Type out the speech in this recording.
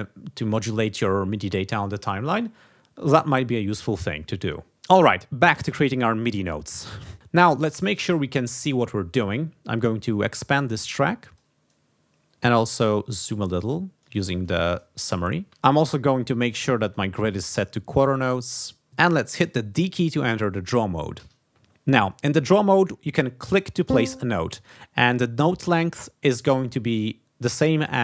to modulate your MIDI data on the timeline, that might be a useful thing to do. All right, back to creating our MIDI notes. Now let's make sure we can see what we're doing. I'm going to expand this track and also zoom a little using the summary. I'm also going to make sure that my grid is set to quarter notes, and let's hit the D key to enter the draw mode. Now, in the draw mode, you can click to place a note, and the note length is going to be the same